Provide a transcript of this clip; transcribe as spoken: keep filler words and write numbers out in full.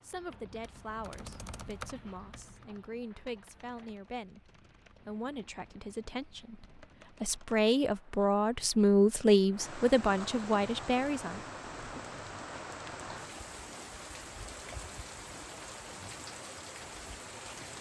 Some of the dead flowers, bits of moss, and green twigs fell near Ben, and one attracted his attention. A spray of broad, smooth leaves with a bunch of whitish berries on it.